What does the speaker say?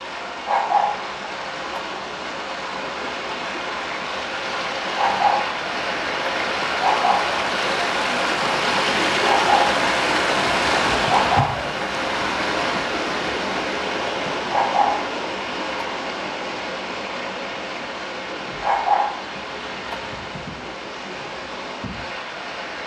(no speech)